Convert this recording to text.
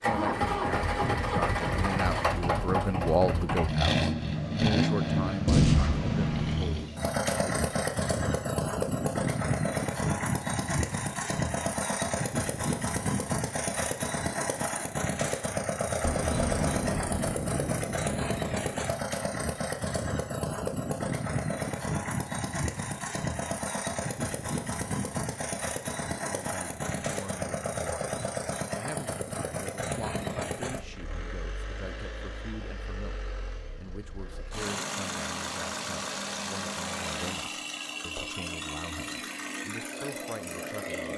In and out through the broken wall of the goat house. In a short time, my son had been told. Chain of loud. He was so frightened to chuckle.